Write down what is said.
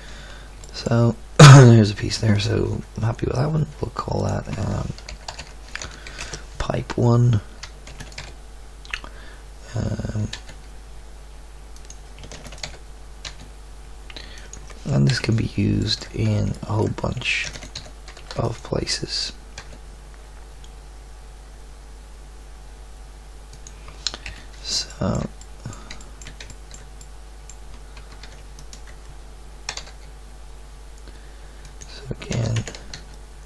So there's a piece there, so I'm happy with that one. We'll call that pipe 1. And this can be used in a whole bunch of places. So again,